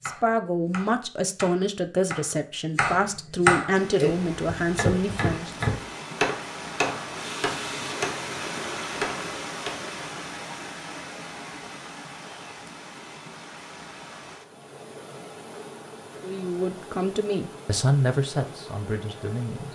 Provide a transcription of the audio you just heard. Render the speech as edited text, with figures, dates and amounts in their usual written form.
Spargo, much astonished at this reception, passed through an anteroom into a handsomely furnished. You would come to me. The sun never sets on British dominions.